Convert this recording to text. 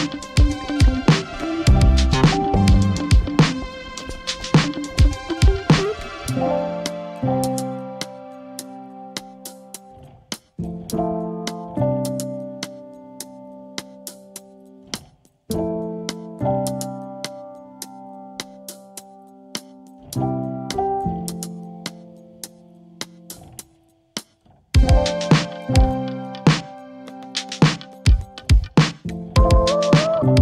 (no speech)